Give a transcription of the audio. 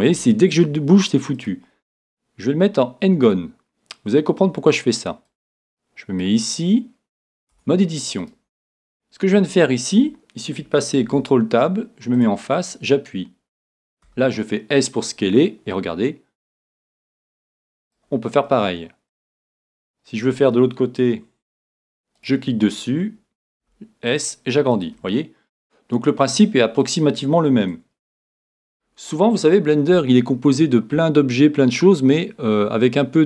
voyez, c'est dès que je bouge, c'est foutu. Je vais le mettre en N-Gone. Vous allez comprendre pourquoi je fais ça. Je me mets ici, mode édition. Ce que je viens de faire ici, il suffit de passer CTRL-Tab, je me mets en face, j'appuie. Là, je fais S pour scaler, et regardez, on peut faire pareil. Si je veux faire de l'autre côté, je clique dessus, S, et j'agrandis, voyez. Donc le principe est approximativement le même. Souvent, vous savez, Blender, il est composé de plein d'objets, plein de choses, mais avec un peu